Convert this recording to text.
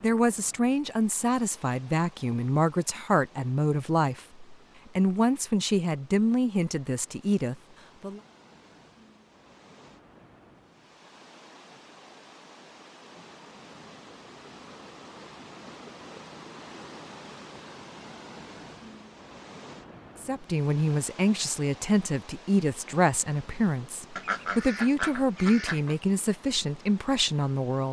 There was a strange, unsatisfied vacuum in Margaret's heart and mode of life, and once when she had dimly hinted this to Edith, excepting when he was anxiously attentive to Edith's dress and appearance, with a view to her beauty making a sufficient impression on the world.